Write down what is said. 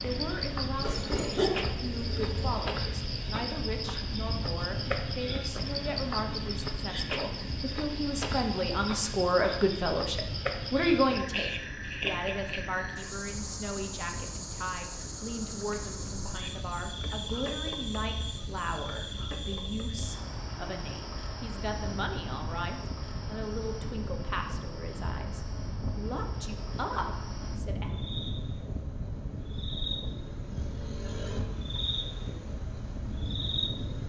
They were in the last phase, a few good followers, neither rich nor poor, famous nor yet remarkably successful, with whom he was friendly on the score of good fellowship. "What are you going to take?" he added as the barkeeper in snowy jacket and tie leaned toward them from behind the bar. "A glittering night flower, the use of a name." "He's got the money, all right," and a little twinkle passed over his eyes. "Locked you up?" said Anne.